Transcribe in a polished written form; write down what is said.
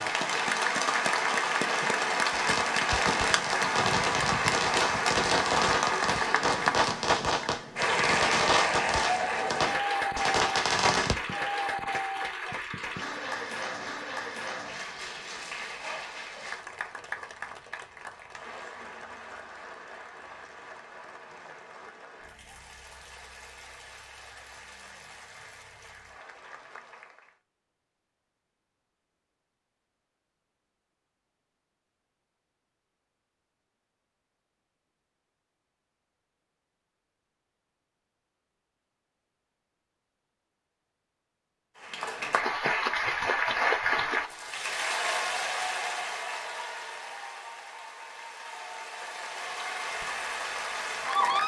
(no speech)